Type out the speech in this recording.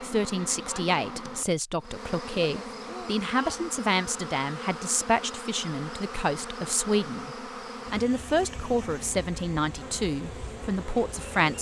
1368, says Dr. Cloquet, the inhabitants of Amsterdam had dispatched fishermen to the coast of Sweden, and in the first quarter of 1792, from the ports of France